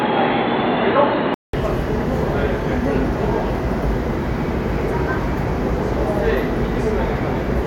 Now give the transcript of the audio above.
(no speech)